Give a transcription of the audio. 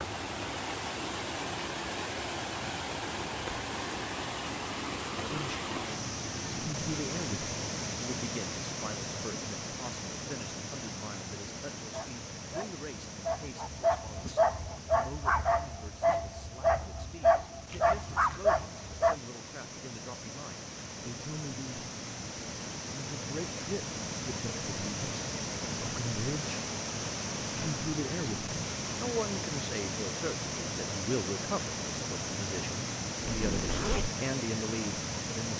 Into the end. He would begin his final spurt and, if possible, finish the 100 miles at his utmost speed during the race at the pace of his father saw. Moreover, the Hummingbird seemed to slacken its speed, hit missed explosions, sending the little craft again to drop behind. They tell me there's a great pit with depth of meters, a broken bridge, came through the air with me. No one can say for certain that he will recover his first position. On the other hand, Andy and the lead, then the